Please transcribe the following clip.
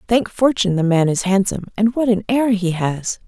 Thank fortune the man is handsome, and what an air he has!